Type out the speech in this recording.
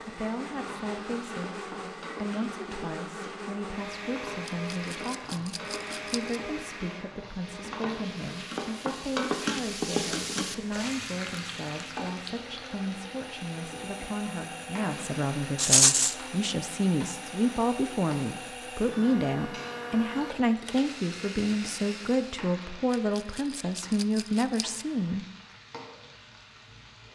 But they all had sad faces, and once or twice, when he passed groups of them who were talking, he heard them speak of the Princess Goldenhair as if they were sorry for her and could not enjoy themselves while such misfortune rested upon her. "Yeah," said Robin Goodfellow, "you shall see me sweep all before me. Put me down. And how can I thank you for being so good to a poor little princess whom you have never seen?"